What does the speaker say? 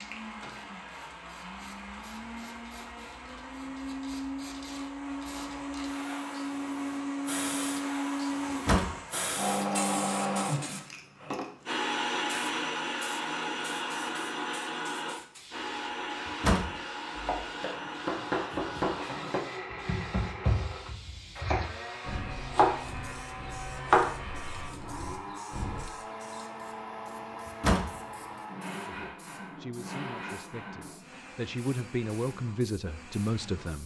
She was so much respected that she would have been a welcome visitor to most of them.